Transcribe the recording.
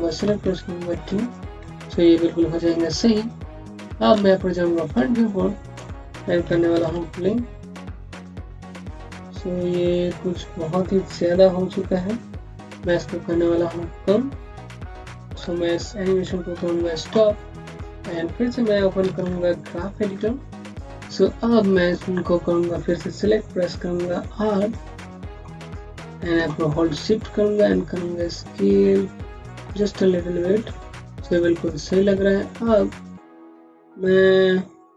Select करो उसकी बट्टी। तो ये बिल्कुल हो जाएगा सही। अब मैं पर जाऊंगा फंड व्यू पर, टाइप करने वाला हूँ प्ले। सो ये कुछ बहुत ही ज़्यादा हो चुका है, मैं इसको करने वाला हूँ कम। सो मैं इस एनिमेशन को करूँगा स्टॉप एंड फिर से मैं ओपन करूँगा ग्राफ एडिटर। सो अब मैं इनको करूँगा फिर से सिलेक्ट, प्रेस करूँगा R एंड होल्ड शिफ्ट करूँगा एंड करूँगा scale just a little bit. सो बिल्कुल सही लग रहा है। अब मैं